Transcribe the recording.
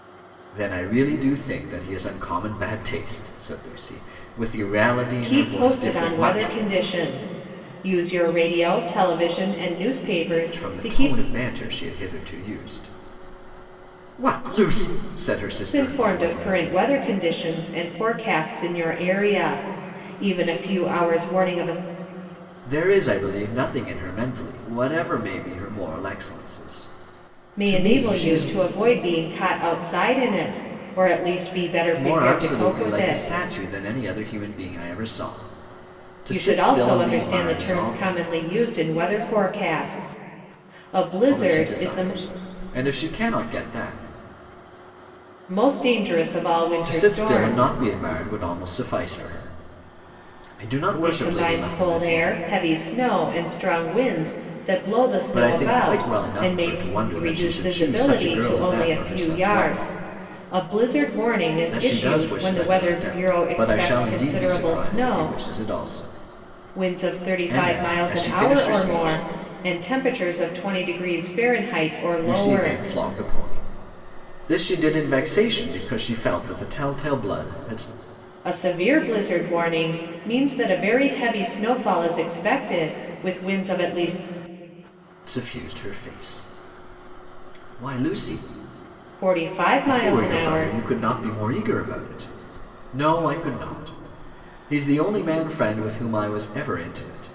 "Then I really do think that he has uncommon bad taste," said Lucy, with the reality in her voice. Keep posted on weather conditions. Use your radio, television, and newspapers from the tone of banter she had hitherto used. "What, Lucy?" said her sister. Keep informed of current weather conditions and forecasts in your area. Even a few hours' warning of a... There is, I believe, nothing in her mentally, whatever may be her moral excellences. May enable you to avoid being caught outside in it, or at least be better prepared to cope with it. More absolutely like a statue than any other human being I ever saw. You should also understand the terms commonly used in weather forecasts. A blizzard is the... And if she cannot get that, most dangerous of all winter storms. To sit still and not be admired would almost suffice for her. I do not worship Lady Lufton. It combines cold air, heavy snow, and strong winds that blow the snow about and may reduce visibility to only a few yards. A blizzard warning is issued when the Weather Bureau expects considerable snow, winds of 35 miles an hour or more, and temperatures of 20 degrees Fahrenheit or lower. This she did in vexation because she felt that the telltale blood had... A severe blizzard warning means that a very heavy snowfall is expected, with winds of at least... Suffused her face. Why, Lucy, 45 miles an hour. You could not be more eager about it. No, I could not. He's the only man friend with whom I was ever intimate.